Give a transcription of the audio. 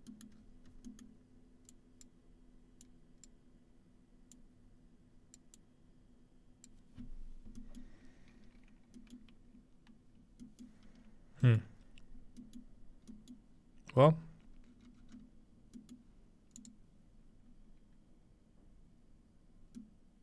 Well,